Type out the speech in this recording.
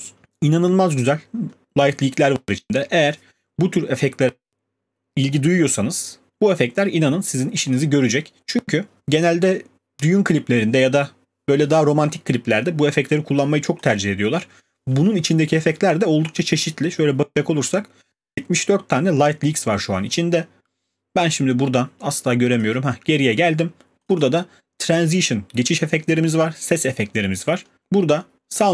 İnanılmaz güzel light leak'ler var içinde. Eğer bu tür efektlere ilgi duyuyorsanız bu efektler inanın sizin işinizi görecek. Çünkü genelde düğün kliplerinde ya da böyle daha romantik kliplerde bu efektleri kullanmayı çok tercih ediyorlar. Bunun içindeki efektler de oldukça çeşitli. Şöyle bakacak olursak 74 tane light leaks var şu an içinde. Ben şimdi buradan asla göremiyorum. Geriye geldim. Burada da transition, geçiş efektlerimiz var. Ses efektlerimiz var. Burada sound